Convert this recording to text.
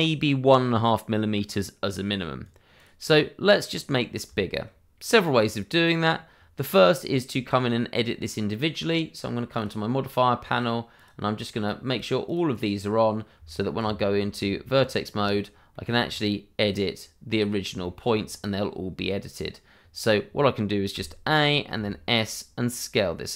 maybe 1.5 millimeters as a minimum. So let's just make this bigger. Several ways of doing that. The first is to come in and edit this individually. So I'm going to come into my modifier panel and I'm just going to make sure all of these are on so that when I go into vertex mode, I can actually edit the original points and they'll all be edited. So what I can do is just A and then S and scale this